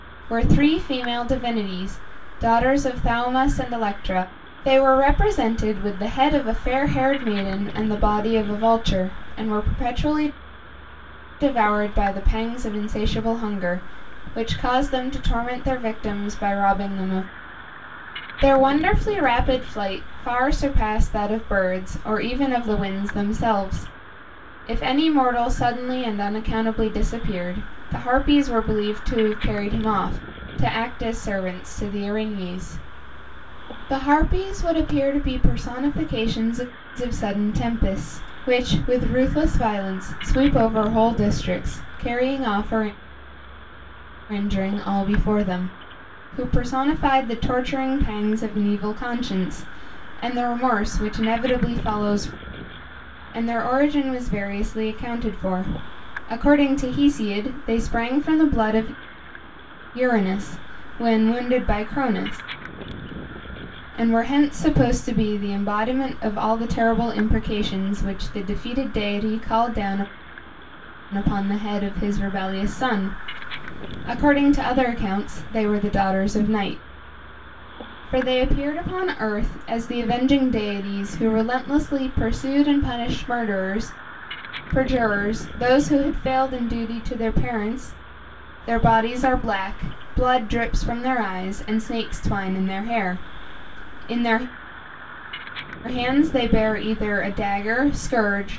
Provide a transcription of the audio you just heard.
were 3 female divinities, daughters of Thaumas and Electra. They were represented with the head of a fair-haired maiden and the body of a vulture, and were perpetually devoured by the pangs of insatiable hunger, which caused them to torment their victims by robbing them of. Their wonderfully rapid flight far surpassed that of birds, or even of the winds themselves. If any mortal suddenly and unaccountably disappeared, the Harpies were believed to have carried him off, to act as servants to the Erinyes. The Harpies would appear to be personifications of sudden tempests, which, with ruthless violence, sweep over whole districts, carrying off or injuring all before them, who personified the torturing pangs of an evil conscience, and the remorse which inevitably follows, and their origin was variously accounted for. According to Hesiod, they sprang from the blood of Uranus, when wounded by Cronus, and were hence supposed to be the embodiment of all the terrible imprecations which the defeated deity called down upon the head of his rebellious son. According to other accounts, they were the daughters of Night, for they appeared upon earth as the avenging deities who relentlessly pursued and punished murderers, perjurers, those who had failed in duty to their parents. Their bodies are black, blood drips from their eyes, and snakes twine in their hair. In their hands they bear either a dagger, scourge,